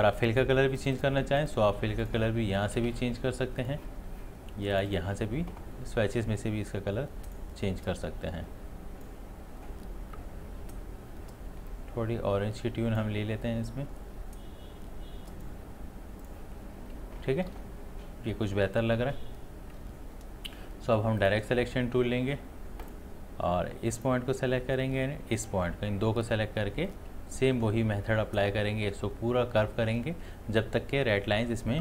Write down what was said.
अगर आप फिल का कलर भी चेंज करना चाहें तो आप फिल का कलर भी यहाँ से भी चेंज कर सकते हैं, या यहाँ से भी स्वैचेस में से भी इसका कलर चेंज कर सकते हैं। थोड़ी ऑरेंज की ट्यून हम ले लेते हैं इसमें, ठीक है, ये कुछ बेहतर लग रहा है। सो अब हम डायरेक्ट सिलेक्शन टूल लेंगे और इस पॉइंट को सेलेक्ट करेंगे, इस पॉइंट को, इन दो को सेलेक्ट करके सेम वही मेथड अप्लाई करेंगे। इसको पूरा कर्व करेंगे जब तक के रेड लाइंस इसमें